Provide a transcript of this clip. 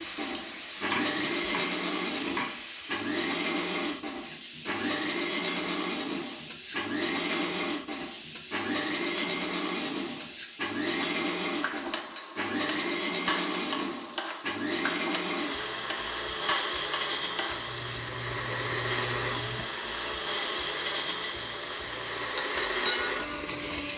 (no speech)